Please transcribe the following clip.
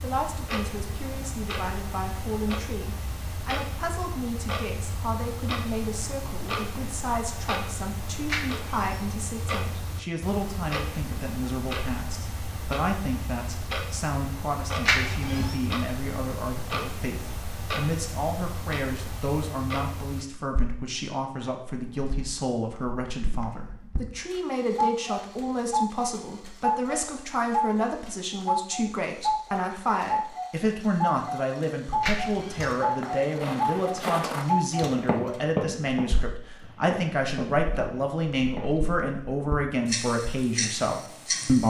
The last of these was curiously divided by a fallen tree, and it puzzled me to guess how they could have made a circle with a good-sized trunk some 2 feet high intersecting it. She has little time to think of that miserable past, but I think that, sound Protestant though she may be in every other article of faith, amidst all her prayers those are not the least fervent which she offers up for the guilty soul of her wretched father. The tree made a dead shot almost impossible, but the risk of trying for another position was too great, and I fired. If it were not that I live in perpetual terror of the day when the dilettante New Zealander will edit this manuscript, I think I should write that lovely name over and over again for a page or so.